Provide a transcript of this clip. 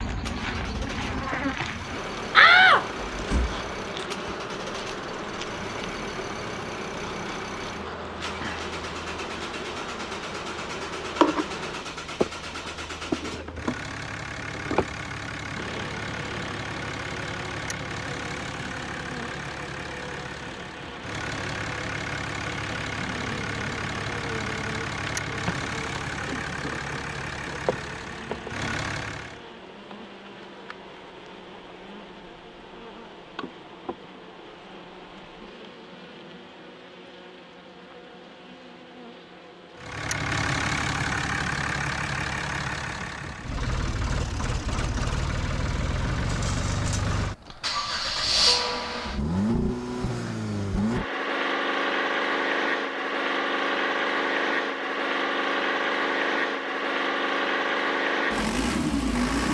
(no speech)